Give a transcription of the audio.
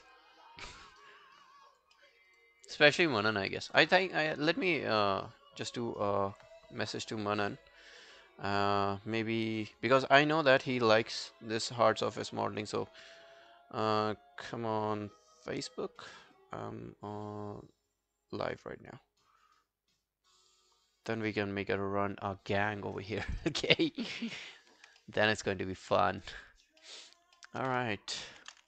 Especially Manan, I guess. I think let me just do a message to Manan. Maybe because I know that he likes this hard surface modeling. So come on Facebook. I'm on live right now. Then we can make it run a gang over here. Okay. Then it's going to be fun. All right.